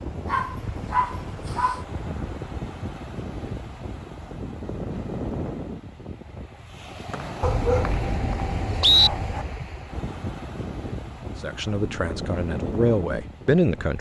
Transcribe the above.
Section of the Transcontinental Railway. Been in the country